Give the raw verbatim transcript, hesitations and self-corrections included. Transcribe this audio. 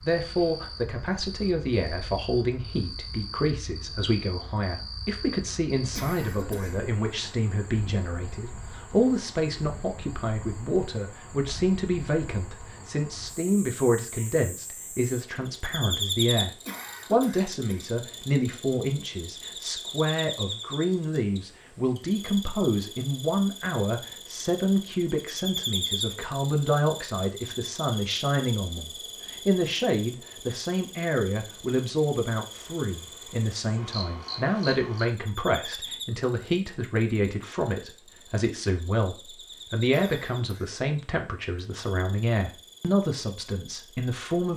Therefore, the capacity of the air for holding heat decreases as we go higher. If we could see inside of a boiler in which steam had been generated, all the space not occupied with water would seem to be vacant, since steam before it is condensed is as transparent as the air. One decimetre, nearly four inches, square of green leaves will decompose in one hour seven cubic centimetres of carbon dioxide if the sun is shining on them. In the shade, the same area will absorb about three in the same time. Now let it remain compressed until the heat has radiated from it, as it soon will, and the air becomes of the same temperature as the surrounding air. Another substance, in the form of